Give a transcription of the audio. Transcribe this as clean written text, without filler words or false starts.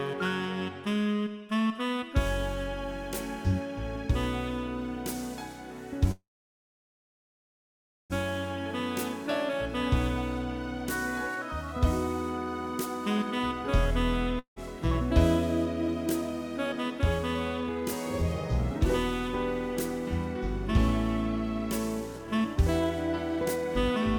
(no speech)